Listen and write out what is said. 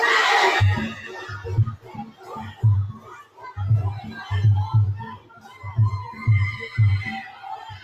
(no speech)